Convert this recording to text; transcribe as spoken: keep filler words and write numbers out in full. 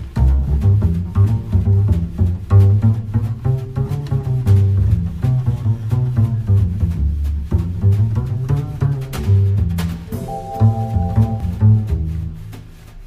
(no speech)